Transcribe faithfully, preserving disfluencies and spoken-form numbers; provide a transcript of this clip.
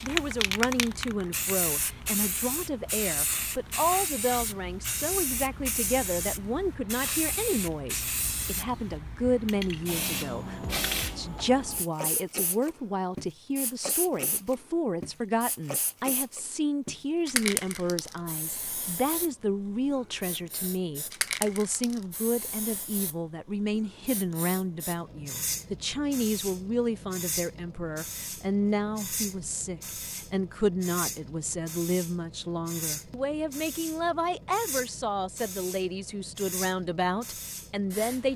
There was a running to and fro, and a draught of air, but all the bells rang so exactly together that one could not hear any noise. It happened a good many years ago. That's just why it's worthwhile to hear the story before it's forgotten. I have seen tears in the Emperor's eyes. That is the real treasure to me. I will sing of good and of evil that remain hidden round about you. The Chinese were really fond of their emperor, and now he was sick, and could not, it was said, live much longer. Way of making love I ever saw, said the ladies who stood round about. And then they